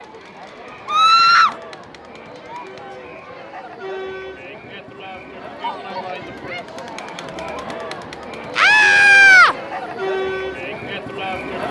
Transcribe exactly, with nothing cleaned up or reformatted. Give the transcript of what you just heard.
(no speech)